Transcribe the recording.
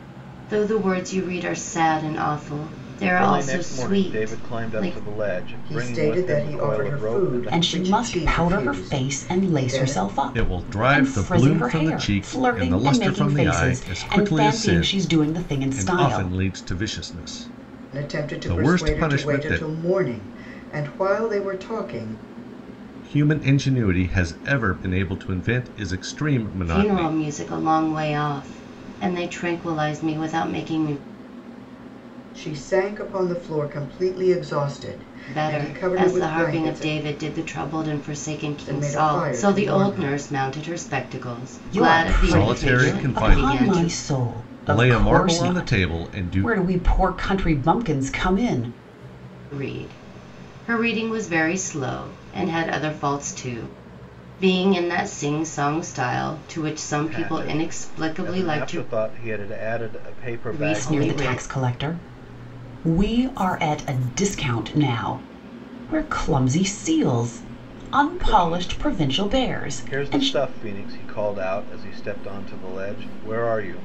Though the words you read are sad and awful, they are also sweet. David climbed up to the ledge. He stated that he offered her food, and she must powder her face and lace herself up. It will drive the bloom from the cheek and the luster from the eye as quickly as sin, she's doing the thing in style. And often leads to viciousness. And attempted to persuade her to wait until morning, and while they were talking, human ingenuity has ever been able to invent is extreme monotony. Funeral music a long way off, and they tranquilized me without making me. She sank upon the floor completely exhausted. Better, as the harping of David did the troubled and forsaken King Saul. So the old nurse mounted her spectacles, glad of the solitary confinement. Upon my soul, lay a marble on the table and do. Where do we poor country bumpkins come in? Read. Her reading was very slow, and had other faults too. Being in that sing-song style to which some people inexplicably like to. He had added a paperback. Sneered the tax collector. We are at a discount now. We're clumsy seals, unpolished provincial bears. Here's the stuff, Phoenix, he called out as he stepped onto the ledge. Where are you?